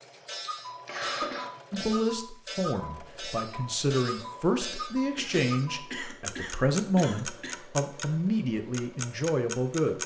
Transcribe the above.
The list formed by considering first the exchange at the present moment of immediately enjoyable goods.